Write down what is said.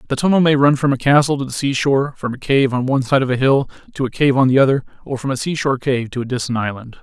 The tunnel may run from a castle to the seashore, from a cave on one side of a hill to a cave on the other, or from a seashore cave to a distant island.